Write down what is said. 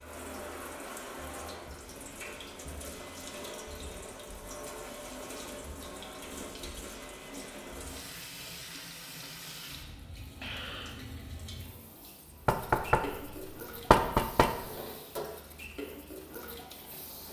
(no speech)